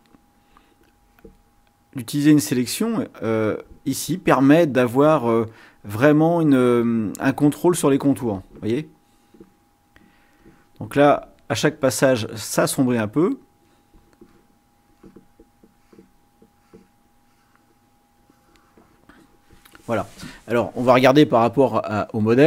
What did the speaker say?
d'utiliser une sélection ici permet d'avoir vraiment un contrôle sur les contours. Vous voyez? Donc là, à chaque passage, ça assombrit un peu. Voilà. Alors, on va regarder par rapport au modèle.